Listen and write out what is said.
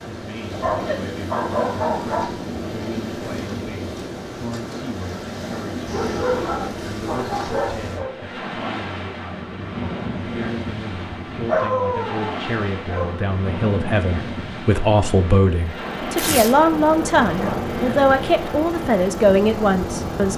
Chariot board down the hill of heaven, with awful boding. It took me a long, long time, although I kept all the fellows going at once.